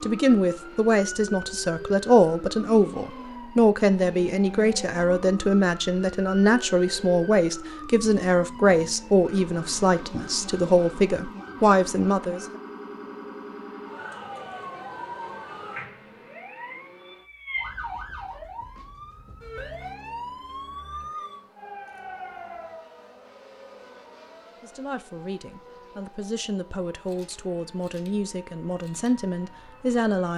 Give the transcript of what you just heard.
To begin with, the West is not a circle at all, but an oval. Nor can there be any greater error than to imagine that an unnaturally small waist gives an air of grace, or even of slightness, to the whole figure. Wives and mothers is delightful reading, and the position the poet holds towards modern music and modern sentiment is analysed